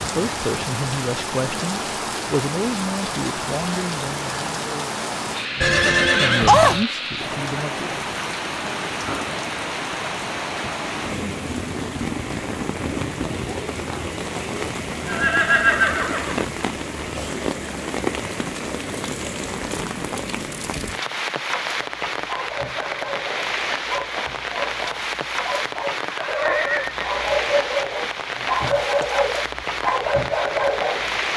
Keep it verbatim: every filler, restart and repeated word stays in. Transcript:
First person whom he thus questioned was an old man who was wandering down the highway oh! east to the kingdom of God.